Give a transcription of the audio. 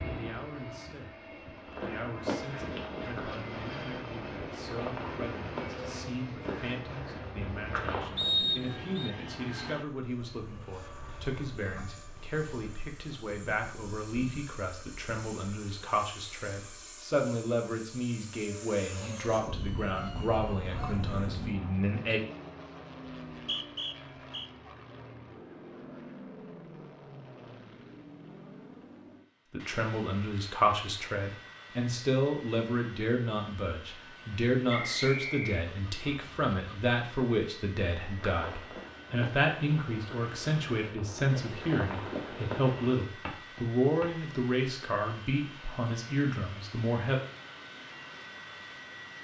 The hour instead, the hour since it, had uninterruptedly been so incredible as to seem the phantoms of the imagination. In a few minutes he discovered what he was looking for, took his bearings, carefully picked his way back over a leafy crust that trembled under his cautious tread. Suddenly Leverett's knees gave way, and he dropped to the ground, grovelling at Quintana's feet in an agony. That trembled under his cautious tread. And still Leverett dared not budge, dared not search the dead and take from it that for which the dead had died. And if that increased or accentuated his sense of hearing, it helped little. The roaring of the race car beat upon his eardrums the more heavily.